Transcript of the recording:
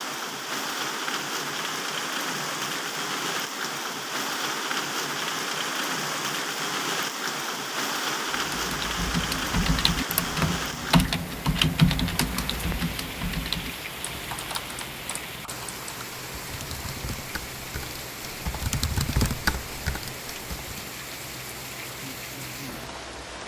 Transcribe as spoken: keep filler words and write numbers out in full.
(no speech)